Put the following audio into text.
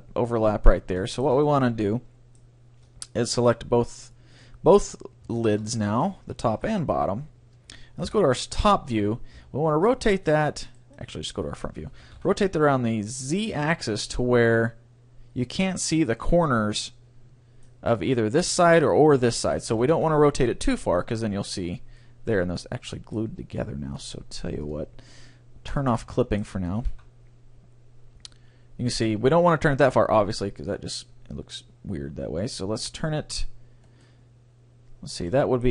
overlap right there. So what we want to do is select both lids now, the top and bottom. Let's go to our top view. We want to rotate that, actually just go to our front view. Rotate that around the Z-axis to where you can't see the corners of either this side or this side. So we don't want to rotate it too far because then you'll see there, and those actually glued together now. So tell you what, turn off clipping for now. You can see we don't want to turn it that far, obviously, because it looks weird that way. So let's turn it. Let's see, that would be